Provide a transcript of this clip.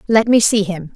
Let me see him.